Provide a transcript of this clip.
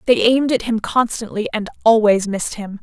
They aimed at him constantly and always missed him.